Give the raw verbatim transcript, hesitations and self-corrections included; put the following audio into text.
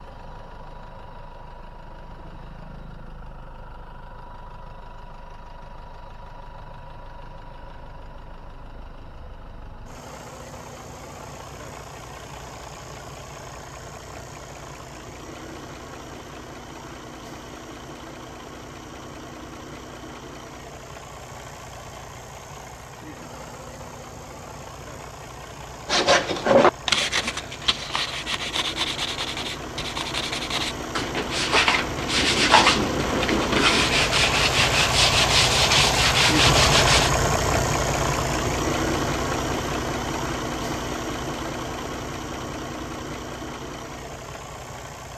(no speech)